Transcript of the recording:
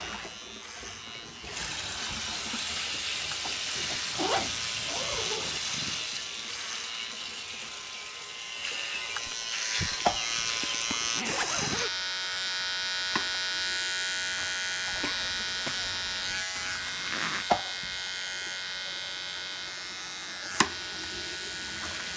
(no speech)